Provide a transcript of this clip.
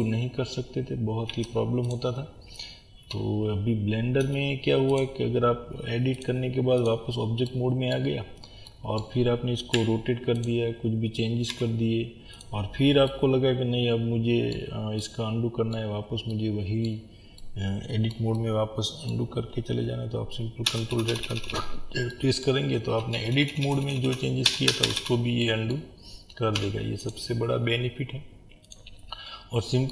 नहीं कर सकते थे, बहुत ही प्रॉब्लम होता था। तो अभी ब्लेंडर में क्या हुआ कि अगर आप एडिट करने के बाद वापस ऑब्जेक्ट मोड में आ गया और फिर आपने इसको रोटेट कर दिया, कुछ भी चेंजेस कर दिए और फिर आपको लगा कि नहीं अब मुझे इसका अंडू करना है, वापस मुझे वही एडिट मोड में वापस अंडू करके चले जाना है, तो आप सिंपल कंट्रोल Z करके प्रेस करेंगे तो आपने एडिट मोड में जो चेंजेस किया था उसको भी ये अंडू कर देगा। ये सबसे बड़ा बेनिफिट है और सिंपल